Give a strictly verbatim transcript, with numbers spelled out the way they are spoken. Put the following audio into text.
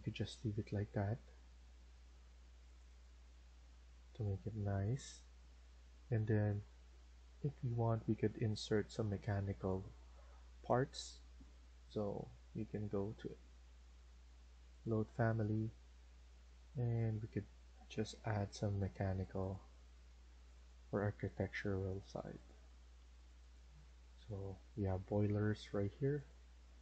You just leave it like that to make it nice. And then if we want, we could insert some mechanical parts. So we can go to load family, and we could just add some mechanical or architectural side. So we have boilers right here.